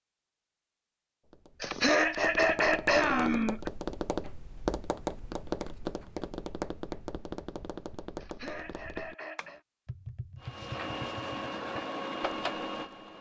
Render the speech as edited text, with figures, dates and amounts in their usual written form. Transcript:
(no speech)